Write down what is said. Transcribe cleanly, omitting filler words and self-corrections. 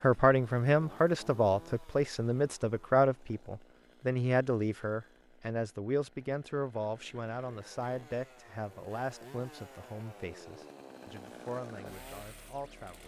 Her parting from him, hardest of all, took place in the midst of a crowd of people. Then he had to leave her, and as the wheels began to revolve, she went out on the side deck to have a last glimpse of the home faces. Before language are all travelers.